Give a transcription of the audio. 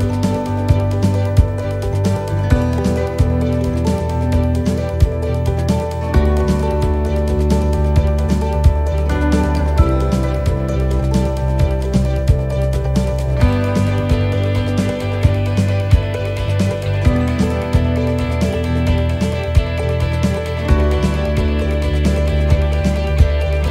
(no speech)